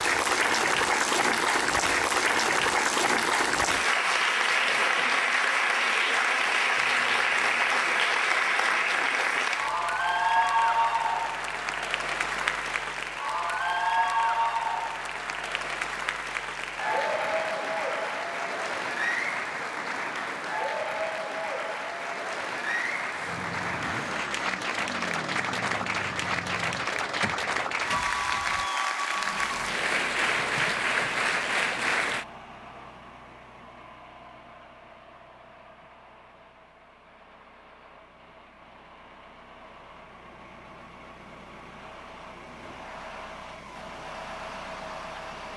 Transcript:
(no speech)